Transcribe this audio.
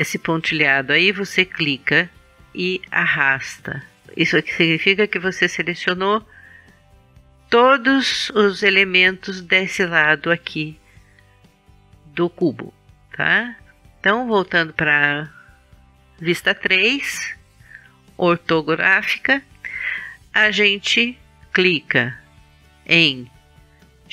esse pontilhado. Aí você clica e arrasta. Isso aqui significa que você selecionou todos os elementos desse lado aqui do cubo, tá? Então, voltando para vista 3, ortográfica, a gente clica em